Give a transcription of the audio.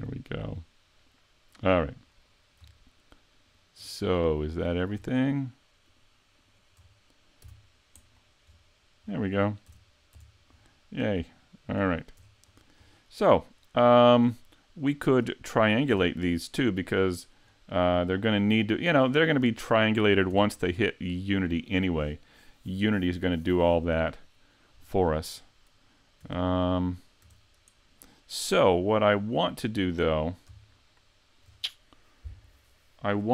There we go. All right. So is that everything? There we go. Yay. All right. So we could triangulate these two because they're going to need to, you know, they're going to be triangulated once they hit Unity anyway. Unity is going to do all that for us. So what I want to do though, I want